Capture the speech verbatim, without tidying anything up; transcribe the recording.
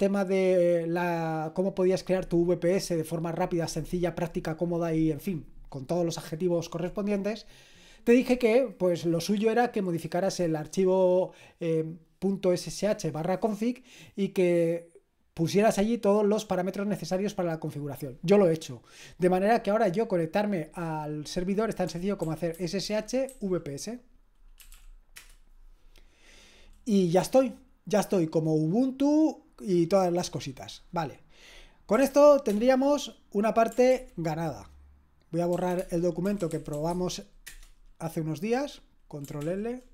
tema de la, cómo podías crear tu V P S de forma rápida, sencilla, práctica, cómoda y, en fin, con todos los adjetivos correspondientes, te dije que pues lo suyo era que modificaras el archivo eh, .ssh barra config y que pusieras allí todos los parámetros necesarios para la configuración. Yo lo he hecho. De manera que ahora yo conectarme al servidor es tan sencillo como hacer ssh vps. Y ya estoy. Ya estoy como Ubuntu y todas las cositas. Vale. Con esto tendríamos una parte ganada. Voy a borrar el documento que probamos hace unos días. Control L.